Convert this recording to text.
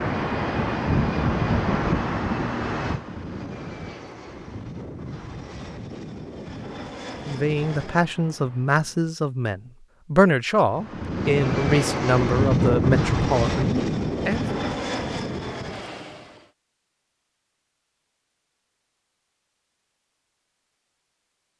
Conveying the passions of masses of men. Bernard Shaw, in a recent number of the Metropolitan,